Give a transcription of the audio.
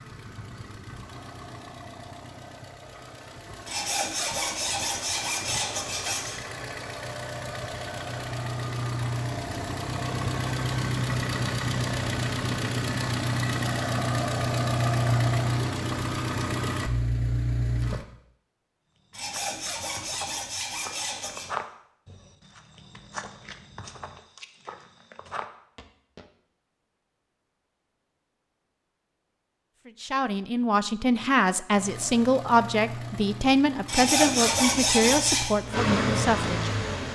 Shouting in Washington has as its single object the attainment of President Wilson's material support for equal suffrage.